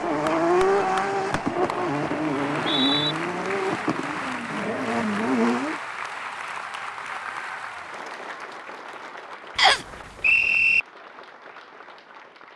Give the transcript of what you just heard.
(no speech)